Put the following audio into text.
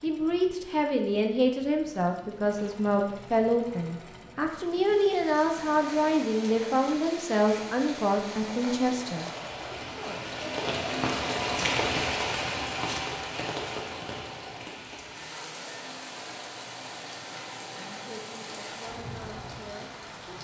He breathed heavily, and hated himself because his mouth fell open. After nearly an hour's hard riding, they found themselves anchored at Winchester.